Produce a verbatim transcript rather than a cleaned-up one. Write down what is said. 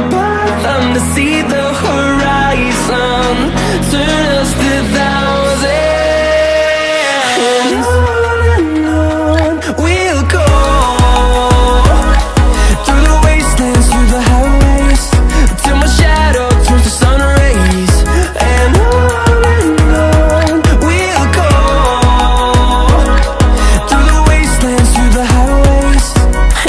above them to see the horizon. Turn us to thousands. On and on we'll go, through the wastelands, through the highways, till my shadow turns to sun rays. And on and on we'll go, through the wastelands, through the highways,